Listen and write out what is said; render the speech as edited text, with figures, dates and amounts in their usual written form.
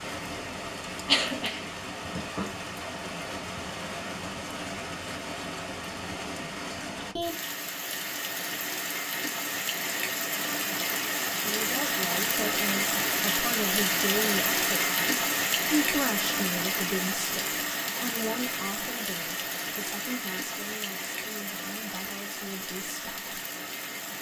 He thrashed me with a big stick. On one awful day, the second class was behind Buckles with a scout.